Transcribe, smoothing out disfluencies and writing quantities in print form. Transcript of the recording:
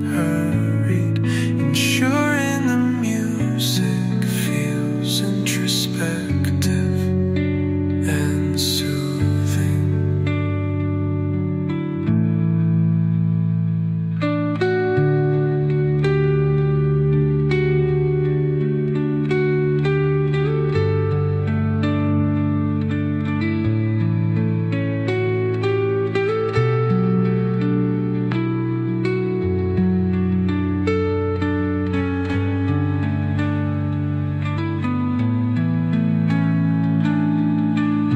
hurried, ensuring the music feels introspective and soothing.